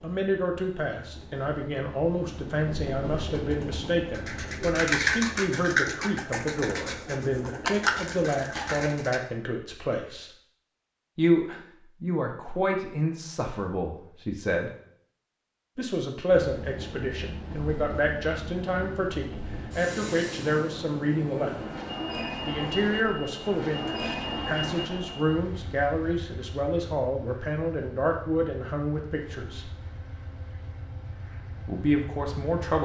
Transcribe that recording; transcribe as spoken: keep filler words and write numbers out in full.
A minute or two passed, and I began almost to fancy I must have been mistaken, when I distinctly heard the creak of the door, and then the click of the latch falling back into its place. "You—you are quite insufferable," she said. This was a pleasant expedition, and we got back just in time for tea, after which there was some reading aloud. The interior was full of interest. Passages, rooms, galleries, as well as hall, were paneled in dark wood and hung with pictures. "Will be, of course, more trouble